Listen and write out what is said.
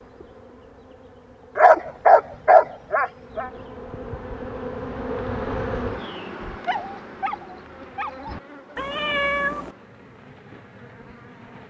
(no speech)